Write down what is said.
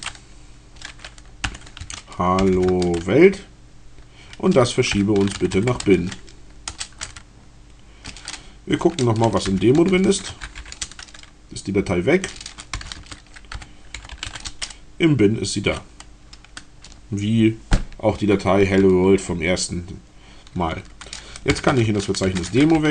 Hallo Welt. Und das verschiebe uns bitte nach bin. Wir gucken nochmal, was in Demo drin ist. Ist die Datei weg? Im bin ist sie da. Wie auch die Datei Hello World vom ersten Mal. Jetzt kann ich in das Verzeichnis Demo